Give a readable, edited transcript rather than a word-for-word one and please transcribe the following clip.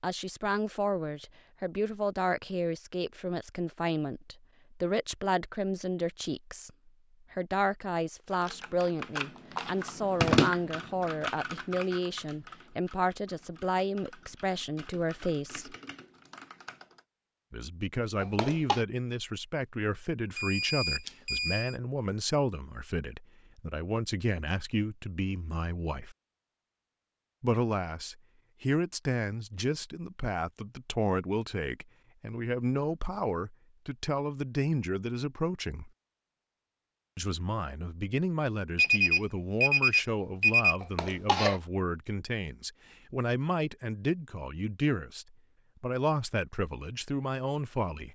As she sprang forward, her beautiful dark hair escaped from its confinement. The rich blood crimsoned her cheeks. Her dark eyes flashed brilliantly, and sorrow, anger, horror at the humiliation imparted a sublime expression to her face. It is because I believe that in this respect we are fitted for each other, as man and woman seldom are fitted, that I once again ask you to be my wife. But alas, here it stands just in the path that the torrent will take, and we have no power to tell of the danger that is approaching. Which was mine of beginning my letters to you with a warmer show of love than the above word contains, when I might and did call you dearest. But I lost that privilege through my own folly,